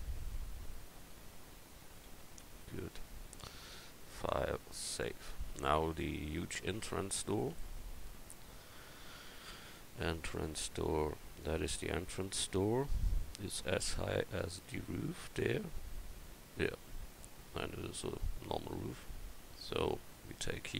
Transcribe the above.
Good. File, save. Now the huge entrance door. Entrance door, that is the entrance door. It's as high as the roof there. Yeah, and it is a normal roof. So we take here